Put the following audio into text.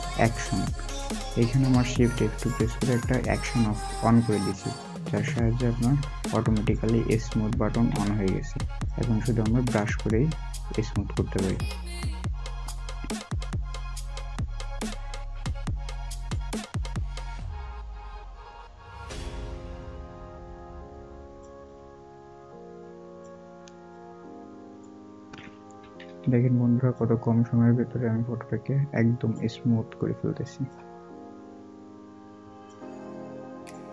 Action. এখানে আমার shift একটু প্রেস করে একটা অ্যাকশন অন করে দিয়েছি, যার সাহায্যে আপনার অটোমেটিক্যালি স্মুথ বাটন অন হয়ে গেছে। এখন শুধু আমরা ব্রাশ করেই স্মুথ করতে পারি। দেখেন বন্ধুরা, কত কম সময়ের ভিতরে আমি ফটোটাকে একদম স্মুথ করে ফেলতেছি।